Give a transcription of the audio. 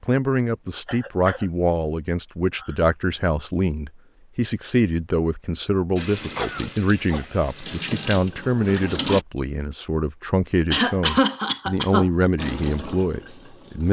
Clambering up the steep rocky wall against which the doctor's house leaned, he succeeded, though with considerable difficulty, in reaching the top, which he found terminated abruptly in a sort of truncated cone, the only remedy he employed.